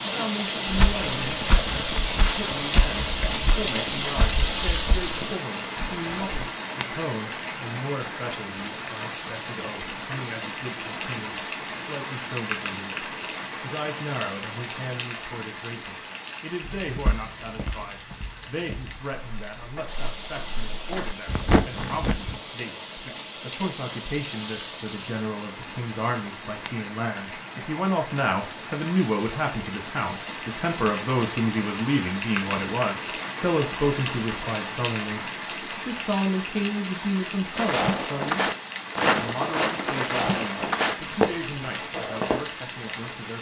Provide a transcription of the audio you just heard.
More effectively unexpected of coming at the kids with tears, slightly sober than you. His eyes narrowed and his hand moved toward his rapier. It is they who are not satisfied. They who threaten that unless satisfaction is afforded them, and probably they will. A close occupation this for the general of the king's armies by sea and land. If he went off now, heaven knew what would happen to the town, the temper of those whom he was leaving being what it was. Philip spoken to replied sullenly, "This Solomon King would deem it compelled to tell you." The moderate things are the 2 days and nights without ever catching a glimpse of their